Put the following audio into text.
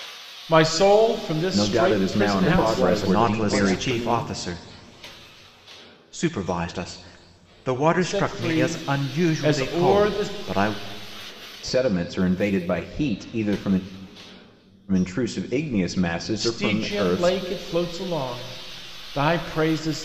My soul from this no doubt it is now in progress. The Nautilus chief officer supervised us. The water struck me as unusually cold, but sediments are invaded by heat, either from intrusive igneous masses or from the Earth. Lake it floats along. Thy praises